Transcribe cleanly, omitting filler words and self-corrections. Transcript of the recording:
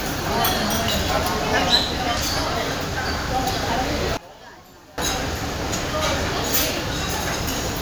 (no speech)